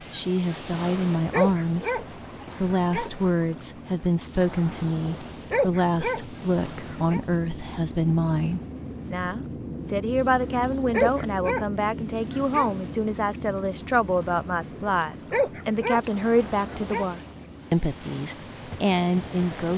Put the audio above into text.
She has died in my arms. Her last words have been spoken to me. Her last look on earth has been mine. Now, sit here by the cabin window, and I will come back and take you home as soon as I settle this trouble about my supplies. And the captain hurried back to the bar. Sympathies, and in